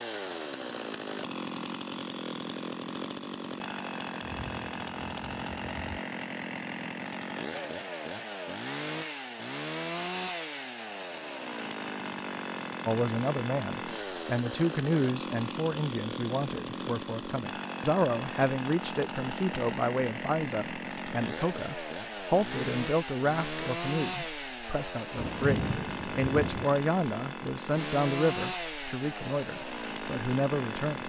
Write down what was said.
Was another man, and the 2 canoes and 4 Indians we wanted were forthcoming. Pizarro, having reached it from Quito by way of Baiza and the Coca, halted and built a raft or canoe, Prescott says a brig, in which Orellana was sent down the river to reconnoiter, but who never returned.